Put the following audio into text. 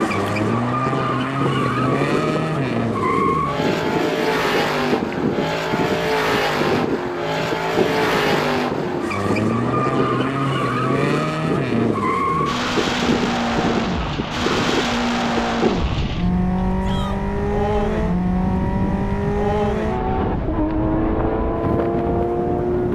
(no speech)